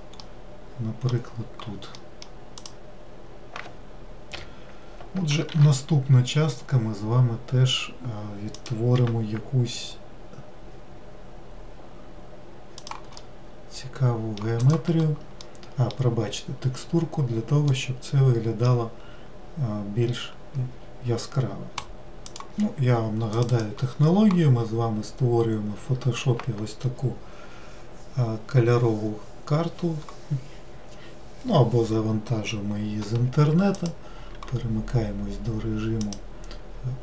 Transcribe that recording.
наприклад, тут. Отже, наступна частка ми з вами теж відтворимо якусь цікаву геометрію, пробачте, текстурку для того, щоб це виглядало більш яскраво. Ну, я вам нагадаю технологію, ми з вами створюємо в фотошопі ось таку кольорову карту, ну або завантажуємо її з інтернету, перемикаємось до режиму